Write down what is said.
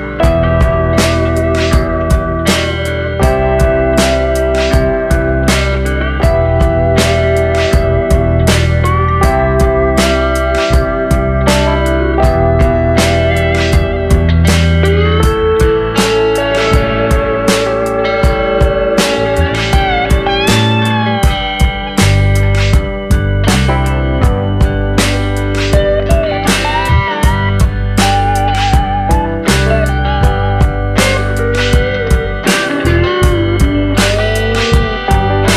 (no speech)